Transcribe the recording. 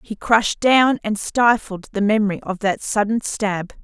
He crushed down and stifled the memory of that sudden stab.